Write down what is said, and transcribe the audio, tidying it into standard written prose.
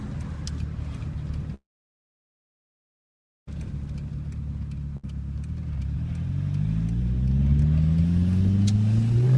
(no speech)